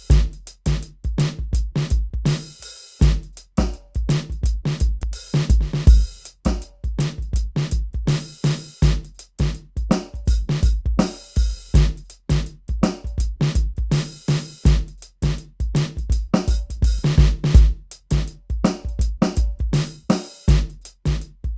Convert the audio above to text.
(no speech)